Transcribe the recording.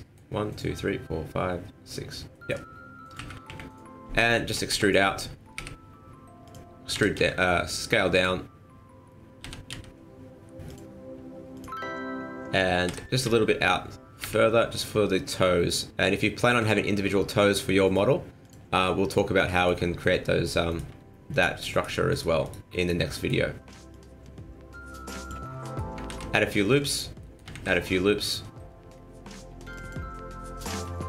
1, 2, 3, 4, 5, 6. Yep. And just extrude out. Extrude, scale down. And just a little bit out further, just for the toes. And if you plan on having individual toes for your model, we'll talk about how we can create those that structure as well in the next video. Add a few loops, add a few loops.